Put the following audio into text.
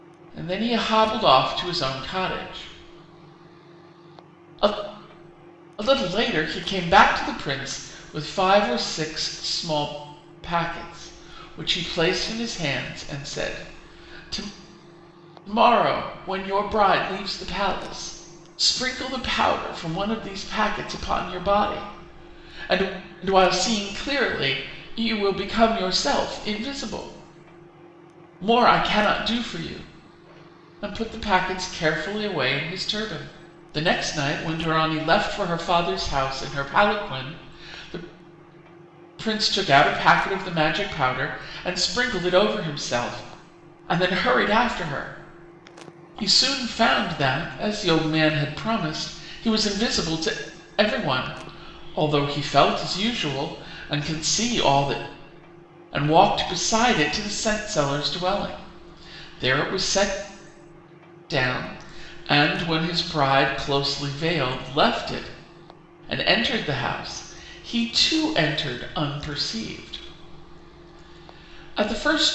And then he hobbled off to his own cottage. A little later, he came back to the prince with 5 or 6 small packets, which he placed in his hands and said, "Tomorrow, when your bride leaves the palace, sprinkle the powder from one of these packets upon your body, and while seeing clearly, you will become yourself invisible. More I cannot do for you," and put the packets carefully away in his turban. The next night, when Dorani left for her father's house in her palanquin, the prince took out a packet of the magic powder and sprinkled it over himself, and then hurried after her. He soon found that, as the old man had promised, he was invisible to everyone, although he felt as usual and could see all that, and walked beside it to the scent seller's dwelling. There it was set down, and when his bride, closely veiled, left it and entered the house, he too entered unperceived. At the first